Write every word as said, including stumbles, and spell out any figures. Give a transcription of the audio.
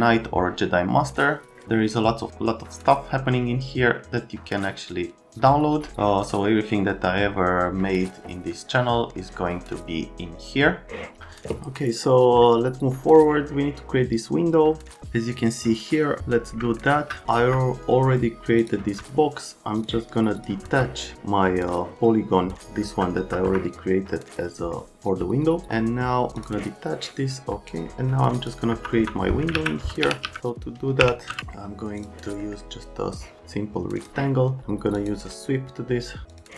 Knight or Jedi Master. There is a lot of lot of stuff happening in here that you can actually download. Uh, so everything that I ever made in this channel is going to be in here. Okay, so let's move forward. We need to create this window. As you can see here, let's do that. I already created this box. I'm just gonna detach my uh, polygon, this one that I already created as a for the window. And now I'm gonna detach this. Okay, and now I'm just gonna create my window in here. So to do that, I'm going to use just a simple rectangle. I'm gonna use a sweep to this.